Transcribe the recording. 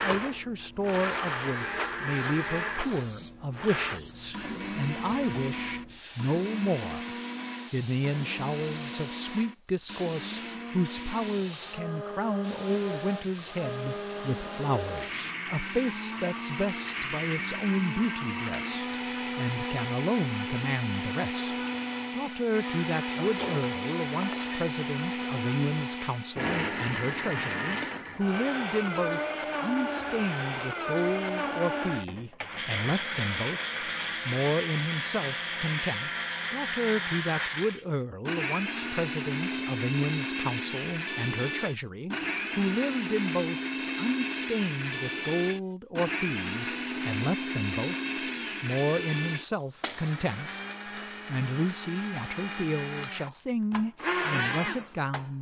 I wish her store of worth may leave her poor of wishes, and I wish no more. In the end showers of sweet discourse, whose powers can crown old winter's head with flowers, a face that's best by its own beauty blessed, and can alone command the rest. Daughter to that good Earl, once President of England's Council and her Treasury, who lived in both unstained with gold or fee, and left them both more in himself content. Daughter to that good Earl, once President of England's Council and her Treasury, who lived in both unstained with gold or fee, and left them both more in himself content. And Lucy at her heel shall sing in russet gown,